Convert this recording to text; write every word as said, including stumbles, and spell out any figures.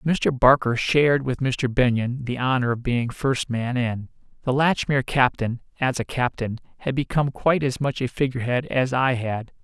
Mister Barker shared with Mister Benyon the honor of being first man in. The Latchmere captain, as a captain, had become quite as much a figurehead as I had.